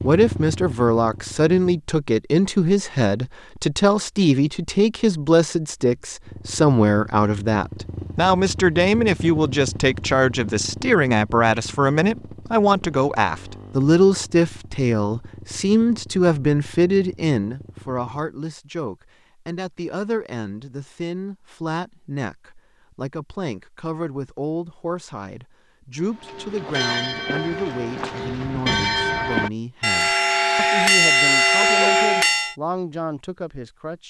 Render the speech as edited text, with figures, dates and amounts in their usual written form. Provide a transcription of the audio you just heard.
What if Mr. Verloc suddenly took it into his head to tell Stevie to take his blessed sticks somewhere out of that? Now, Mr. Damon, if you will just take charge of the steering apparatus for a minute, I want to go aft. The little stiff tail seemed to have been fitted in for a heartless joke, and at the other end the thin, flat neck, like a plank covered with old horsehide, drooped to the ground under the weight of an enormous bony head. After he had been complimented, Long John took up his crutch